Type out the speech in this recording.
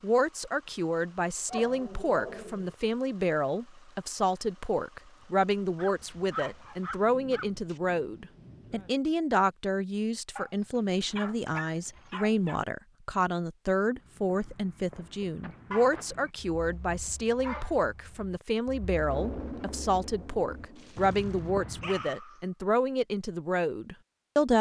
Warts are cured by stealing pork from the family barrel of salted pork, rubbing the warts with it, and throwing it into the road. An Indian doctor used for inflammation of the eyes rainwater, caught on the 3rd, 4th, and 5th of June. Warts are cured by stealing pork from the family barrel of salted pork, rubbing the warts with it, and throwing it into the road.